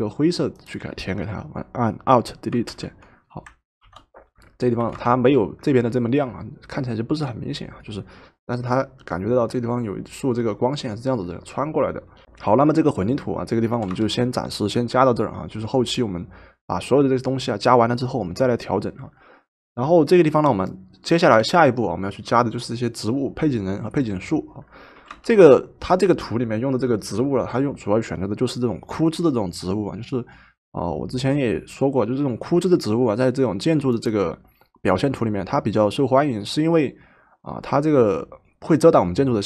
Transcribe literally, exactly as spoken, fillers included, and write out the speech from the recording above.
这个灰色去给它填给它，按 Alt Delete 键。好，这地方它没有这边的这么亮啊，看起来就不是很明显啊，就是，但是它感觉得到这地方有一束这个光线是这样子的穿过来的。好，那么这个混凝土啊，这个地方我们就先暂时先加到这儿啊，就是后期我们把所有的这些东西啊加完了之后，我们再来调整啊。然后这个地方呢，我们接下来下一步啊，我们要去加的就是一些植物配景人和配景树啊。这个它这个图里面用的这个植物了，它用主要选择的就是这种枯枝的这种植物啊，就是啊、呃，我之前也说过，就是这种枯枝的植物啊，在这种建筑的这个表现图里面，它比较受欢迎，是因为啊、呃，它这个会遮挡我们建筑的